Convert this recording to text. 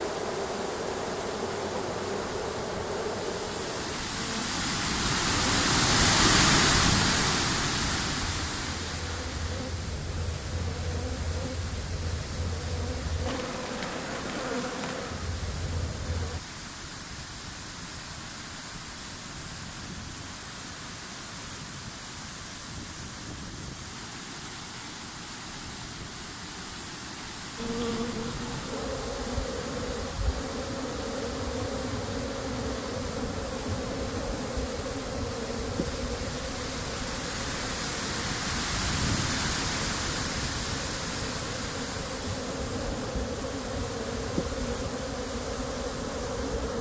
(no speech)